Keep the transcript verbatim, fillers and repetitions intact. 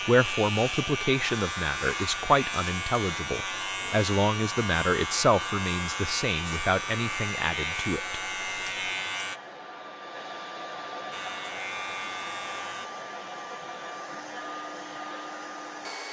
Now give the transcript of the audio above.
Wherefore multiplication of matter is quite unintelligible, as long as the matter itself remains the same without anything added to it.